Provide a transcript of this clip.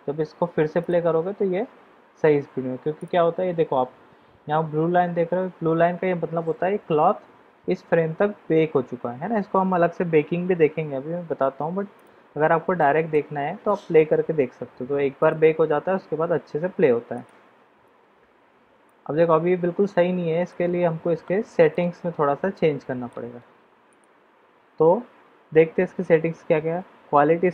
जब इसको फिर से प्ले करोगे तो ये सही स्पीड में, क्योंकि क्या होता है ये देखो आप यहाँ ब्लू लाइन देख रहे हो, ब्लू लाइन का ये मतलब होता है क्लॉथ इस फ्रेम तक बेक हो चुका है ना। इसको हम अलग से बेकिंग भी देखेंगे, अभी मैं बताता हूँ, बट अगर आपको डायरेक्ट देखना है तो आप प्ले करके देख सकते हो। तो एक बार बेक हो जाता है उसके बाद अच्छे से प्ले होता है। अब देखो अभी बिल्कुल सही नहीं है, इसके लिए हमको इसके सेटिंग्स में थोड़ा सा चेंज करना पड़ेगा। तो देखते हैं इसकी सेटिंग्स क्या क्या है। क्वालिटी